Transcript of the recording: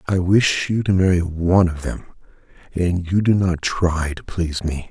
I wish you to marry one of them, and you do not try to please me.